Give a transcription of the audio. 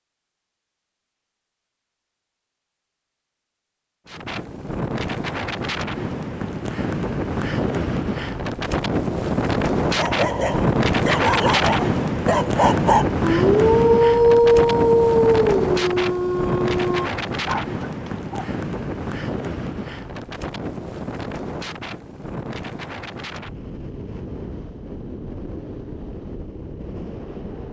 (no speech)